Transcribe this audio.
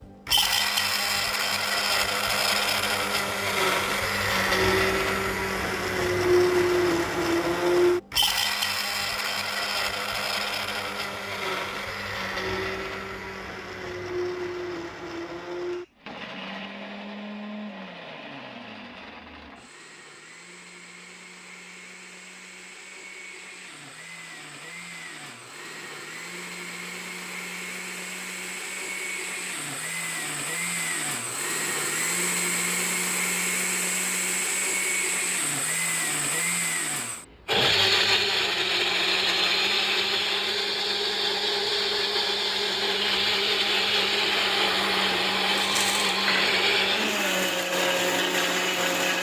(no speech)